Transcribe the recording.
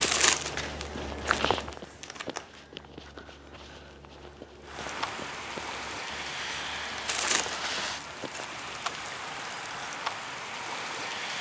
(no speech)